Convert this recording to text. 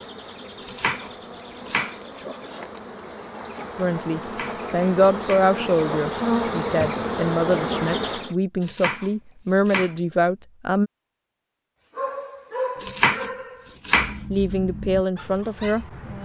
currently. Thank God for our soldiers, he said, and Mother De Smet, weeping softly, murmured a devout Amen. Leaving the pail in front of her,